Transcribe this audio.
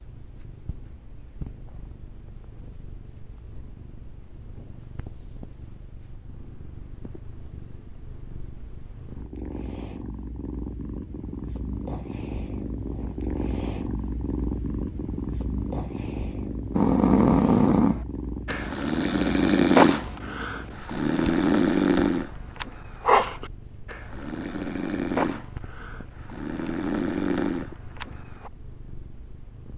(no speech)